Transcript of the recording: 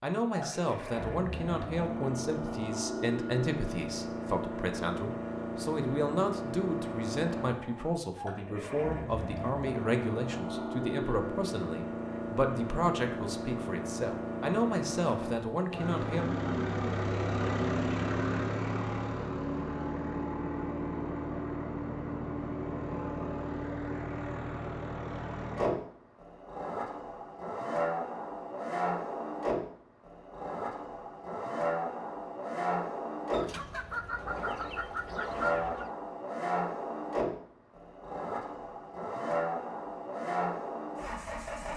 I know myself that one cannot help one's sympathies and antipathies, thought Prince Andrew, so it will not do to resent my proposal for the reform of the army regulations to the Emperor personally, but the project will speak for itself. I know myself that one cannot help...